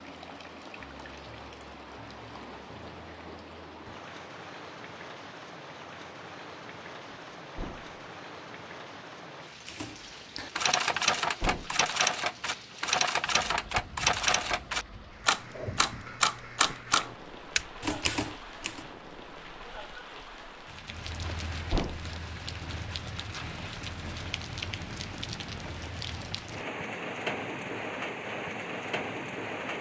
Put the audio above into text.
(no speech)